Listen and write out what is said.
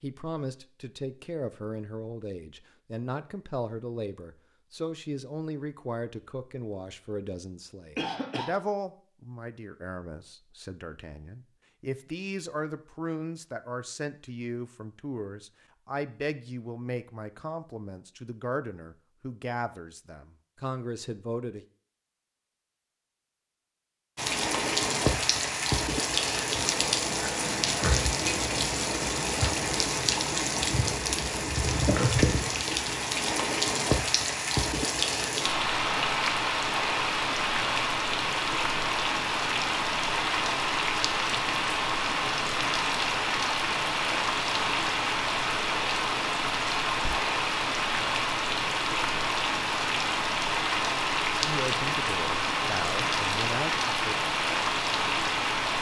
He promised to take care of her in her old age and not compel her to labor, so she is only required to cook and wash for a dozen slaves. The devil, my dear Aramis, said D'Artagnan, if these are the prunes that are sent to you from Tours, I beg you will make my compliments to the gardener who gathers them. Congress had voted